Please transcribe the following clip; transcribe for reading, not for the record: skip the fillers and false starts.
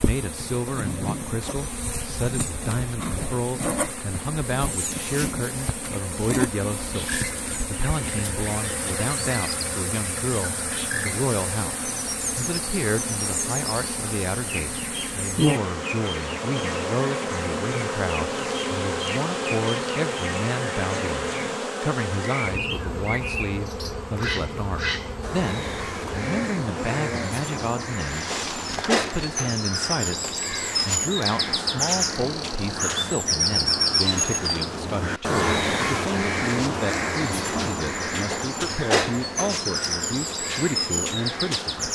made of silver and rock crystal, studded with diamonds and pearls, and hung about with sheer curtains of embroidered yellow silk. The palanquin belonged without doubt to a young girl of the royal house. As it appeared into the high arch of the outer gate, a roar of joy and greeting rose from the waiting crowd, and with one accord every man bowed low, covering his eyes with the wide sleeve of his left arm. Then, remembering the bag of magic odds and ends, Chris put his hand inside it and drew out a small folded piece of silk and netting. The antiquity of the Scottish church, the famous means that who finds it must be prepared to meet all sorts of abuse, ridicule, and criticism.